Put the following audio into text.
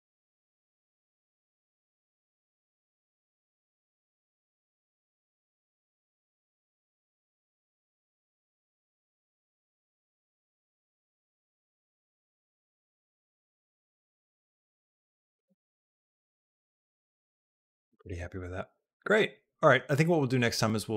Pretty happy with that. Great. All right. I think what we'll do next time is we'll